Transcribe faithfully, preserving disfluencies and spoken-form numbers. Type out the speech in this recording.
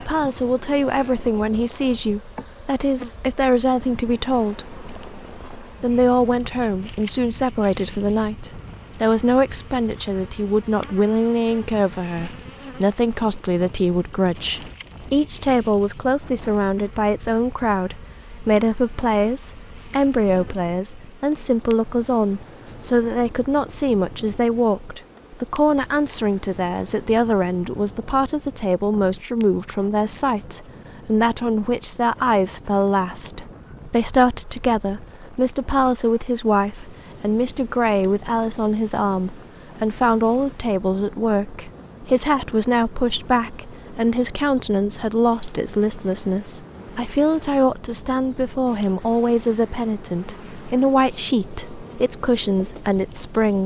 Palliser will tell you everything when he sees you. That is, if there is anything to be told." Then they all went home and soon separated for the night. There was no expenditure that he would not willingly incur for her, nothing costly that he would grudge. Each table was closely surrounded by its own crowd, made up of players, embryo players, and simple lookers-on, so that they could not see much as they walked. The corner answering to theirs at the other end was the part of the table most removed from their sight, and that on which their eyes fell last. They started together, Mister Palliser with his wife, and Mister Grey with Alice on his arm, and found all the tables at work. His hat was now pushed back, and his countenance had lost its listlessness. I feel that I ought to stand before him always as a penitent, in a white sheet, its cushions and its springs.